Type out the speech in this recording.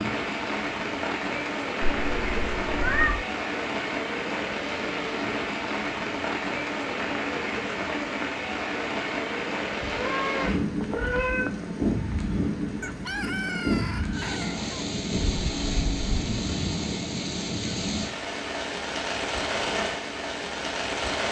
(no speech)